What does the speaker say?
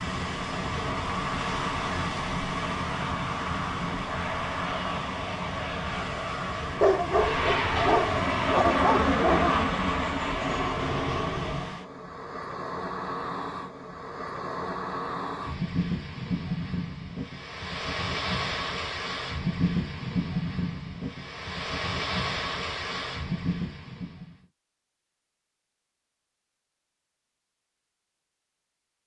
(no speech)